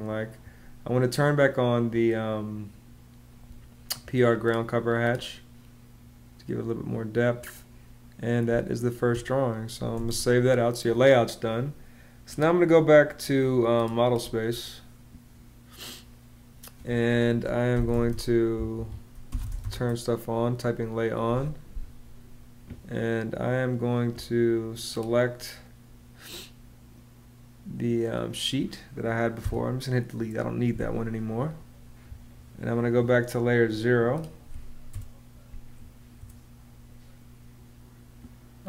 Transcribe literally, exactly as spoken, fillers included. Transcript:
like. I'm going to turn back on the um, P R ground cover hatch to give it a little bit more depth, and that is the first drawing. So I'm going to save that out so your layout's done. So now I'm going to go back to um, model space, and I am going to turn stuff on, typing lay on, and I am going to select the um, sheet that I had before. I'm just going to hit delete. I don't need that one anymore. And I'm going to go back to layer zero.